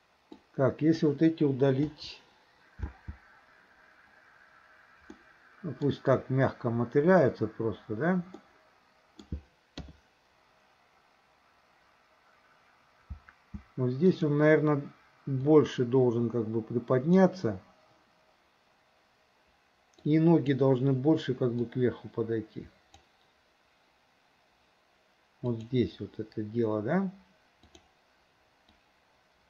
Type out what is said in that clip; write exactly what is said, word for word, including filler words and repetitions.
Так, если вот эти удалить, ну, пусть так мягко мотыляются просто, да? Вот здесь он, наверное, больше должен как бы приподняться. И ноги должны больше как бы кверху подойти. Вот здесь вот это дело, да?